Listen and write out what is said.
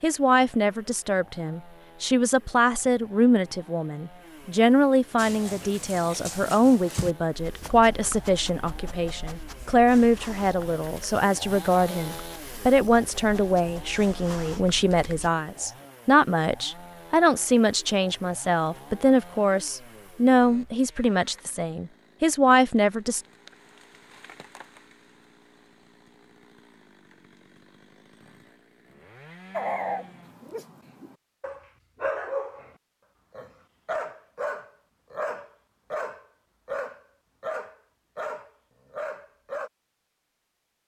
His wife never disturbed him. She was a placid, ruminative woman, generally finding the details of her own weekly budget quite a sufficient occupation. Clara moved her head a little so as to regard him, but at once turned away shrinkingly when she met his eyes. "Not much. I don't see much change myself, but then, of course, no, he's pretty much the same." His wife never